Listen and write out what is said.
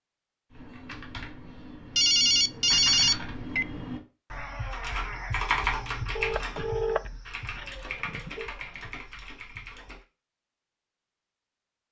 (no speech)